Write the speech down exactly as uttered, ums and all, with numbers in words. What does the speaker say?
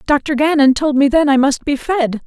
Doctor Gannon told me then I must be fed.